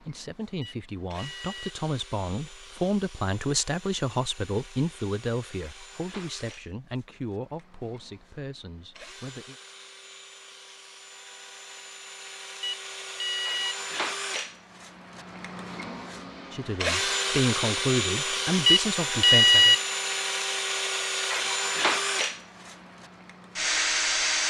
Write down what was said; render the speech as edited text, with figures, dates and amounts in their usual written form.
In 1751, Dr. Thomas Bond formed a plan to establish a hospital in Philadelphia for the reception and cure of poor sick persons, whether it... Chittenden being concluded, and the business of defence at it.